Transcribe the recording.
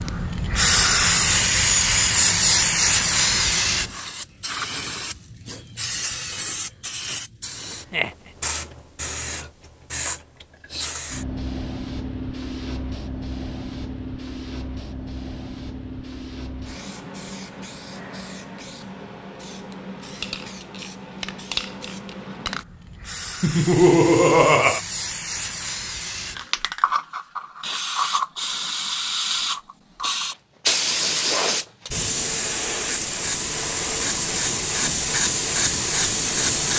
(no speech)